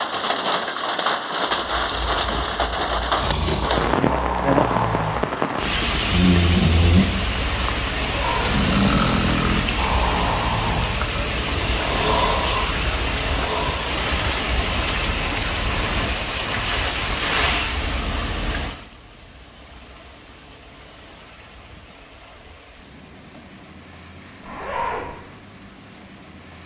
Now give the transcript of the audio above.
(no speech)